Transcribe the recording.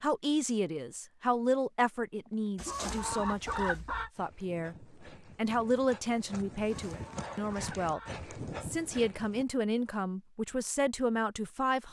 How easy it is, how little effort it needs to do so much good, thought Pierre, and how little attention we pay to it. Enormous wealth. Since he had come into an income which was said to amount to 500